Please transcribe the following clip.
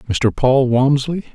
Mr. Paul Walmsley?